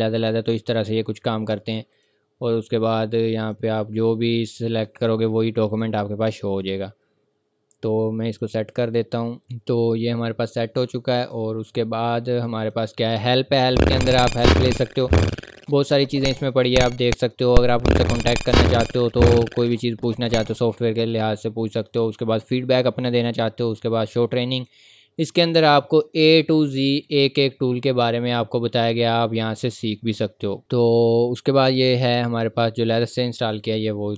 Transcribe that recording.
ज़्यादा। तो इस तरह से ये कुछ काम करते हैं और उसके बाद यहाँ पे आप जो भी सिलेक्ट करोगे वही डॉक्यूमेंट आपके पास शो हो जाएगा। तो मैं इसको सेट कर देता हूँ। तो ये हमारे पास सेट हो चुका है और उसके बाद हमारे पास क्या है, हेल्प है। हेल्प के अंदर आप हेल्प ले सकते हो, बहुत सारी चीज़ें इसमें पड़ी है, आप देख सकते हो। अगर आप उनसे कांटेक्ट करना चाहते हो तो कोई भी चीज़ पूछना चाहते हो सॉफ्टवेयर के लिहाज से पूछ सकते हो। उसके बाद फीडबैक अपना देना चाहते हो, उसके बाद शो ट्रेनिंग। इसके अंदर आपको A to Z एक टूल के बारे में आपको बताया गया, आप यहाँ से सीख भी सकते हो। तो उसके बाद ये है हमारे पास जो लेदर से इंस्टॉल किया है, ये वो